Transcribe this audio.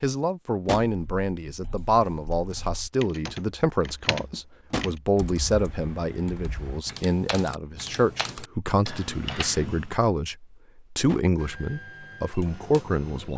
His love for wine and brandy is at the bottom of all this hostility to the temperance cause, was boldly said of him by individuals in and out of his church, who constituted the Sacred College. 2 Englishmen, of whom Corcoran was one,